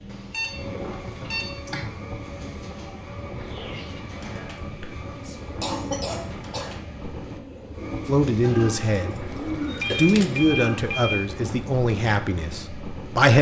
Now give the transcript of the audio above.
Floated into his head. Doing good unto others is the only happiness. By